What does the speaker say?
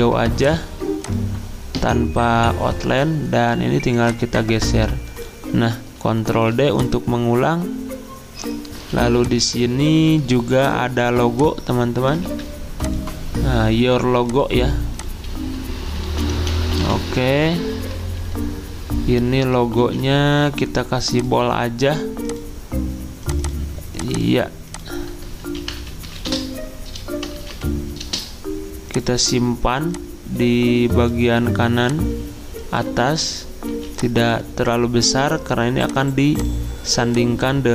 jauh aja tanpa outline, dan ini tinggal kita geser. Nah, Ctrl D untuk mengulang. Lalu di sini juga ada logo, teman-teman. Nah, your logo ya. Oke. Ini logonya kita kasih bold aja. Iya. Kita simpan di bagian kanan atas, tidak terlalu besar karena ini akan disandingkan dengan